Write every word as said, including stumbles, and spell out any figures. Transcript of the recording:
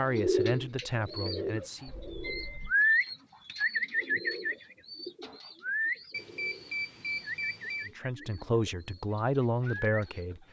Marius had entered the tap room and had seen... entrenched enclosure to glide along the barricade